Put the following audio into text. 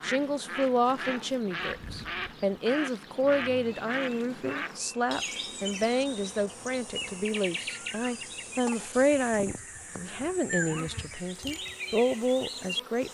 Shingles flew off in chimney bricks, and ends of corrugated iron roofing slapped and banged as though frantic to be loose. I'm afraid we haven't any, Mr. Panton. Bulbul, as great